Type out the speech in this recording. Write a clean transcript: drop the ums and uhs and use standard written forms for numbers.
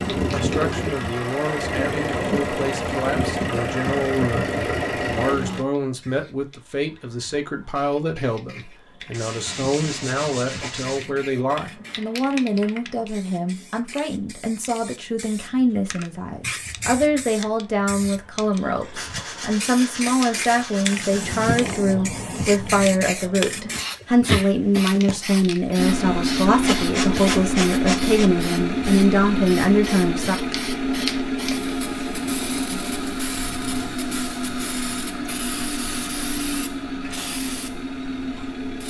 Construction of the enormous abbey took place collapsed, and the general ruin. The martyrs' bones met with the fate of the sacred pile that held them, and not a stone is now left to tell where they lie. And the watermen looked up at him, unfrightened, and saw the truth and kindness in his eyes. Others they hauled down with column ropes, and some smaller saplings they charred through with fire at the root. Hence a latent minor strain in Aristotle's philosophy is a hopeless note of paganism and undaunted undertone of suffering.